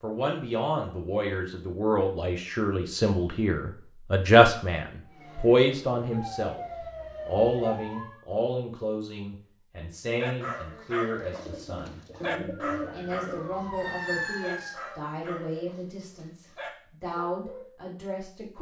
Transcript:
For one beyond the warriors of the world lies surely symboled here, a just man, poised on himself, all-loving, all-enclosing, and sane and clear as the sun. And as the rumble of the wheels died away in the distance, Dowd addressed the